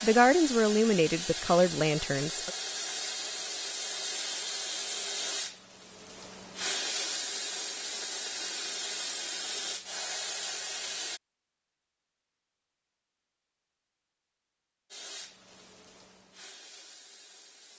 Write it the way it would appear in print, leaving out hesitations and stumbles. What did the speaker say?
The gardens were illuminated with colored lanterns.